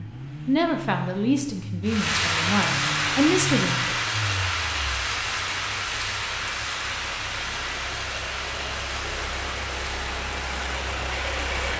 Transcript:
never found the least inconvenience from the mud, and Mr. Wingfoot